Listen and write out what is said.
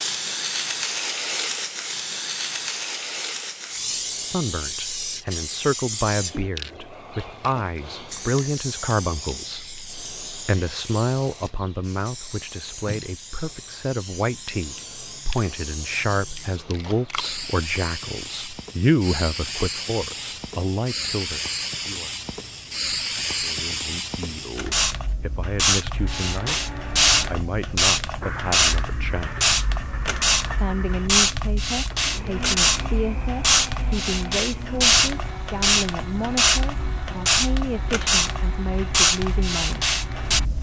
Sunburnt and encircled by a beard, with eyes brilliant as carbuncles, and a smile upon the mouth which displayed a perfect set of white teeth, pointed and sharp as the wolf's or jackal's. "You have a quick horse, a light tilter. You are steel. If I had missed you tonight, I might not have had another chance." Founding a newspaper, taking a theatre, keeping racehorses, gambling at Monaco, arcane, efficient, and modes of losing money.